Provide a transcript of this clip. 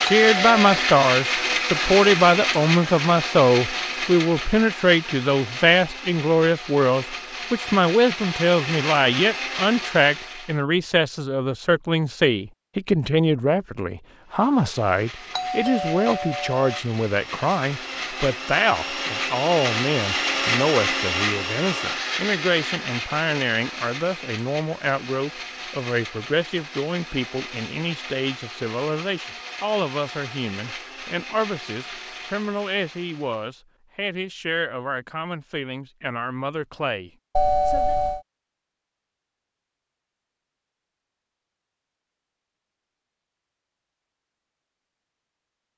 Cheered by my stars, supported by the omens of my soul, we will penetrate to those vast and glorious worlds which my wisdom tells me lie yet untracked in the recesses of the circling sea." He continued rapidly, "Homicide, it is well to charge him with that crime, but thou, of all men, knowest that he is innocent." Immigration and pioneering are thus a normal outgrowth of a progressive growing people in any stage of civilization. All of us are human, and Arbaces, criminal as he was, had his share of our common feelings and our mother clay.